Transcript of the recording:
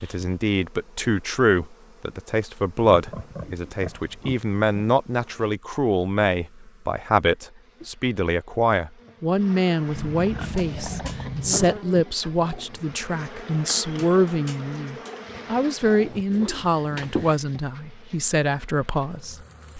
It is indeed but too true that the taste for blood is a taste which even men not naturally cruel may, by habit, speedily acquire. One man with white face and set lips watched the track unswervingly. "I was very intolerant, wasn't I?" he said after a pause.